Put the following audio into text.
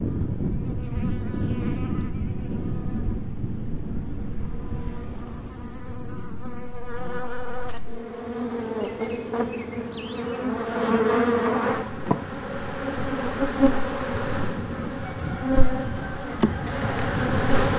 (no speech)